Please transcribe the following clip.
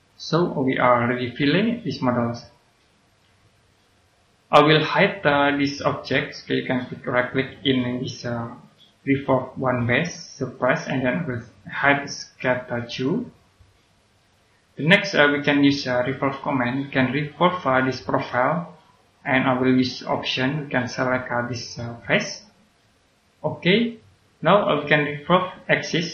So we are already filling these models. I will hide these objects. So you can right click in this revolve one base, suppress, and then we'll hide scatter 2. The next we can use revolve command. We can revolve this profile, and I will use option. We can select this face. Okay. Now we can revolve axis.